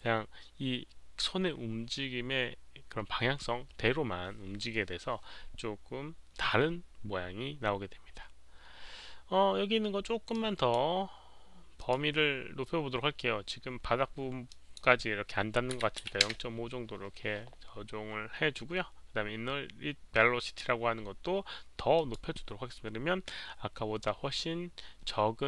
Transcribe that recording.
그냥 이 손의 움직임의 그런 방향성대로만 움직이게 돼서 조금 다른 모양이 나오게 됩니다. 여기 있는 거 조금만 더 범위를 높여보도록 할게요. 지금 바닥 부분까지 이렇게 안 닿는 것 같으니까 0.5 정도로 이렇게 조정을 해주고요. 그 다음에 inner velocity라고 하는 것도 더 높여주도록 하겠습니다. 그러면 아까보다 훨씬 적은